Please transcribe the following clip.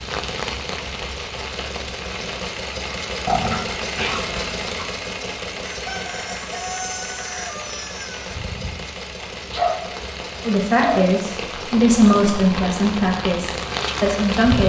The fact is, it is a most unpleasant fact is, that some junkies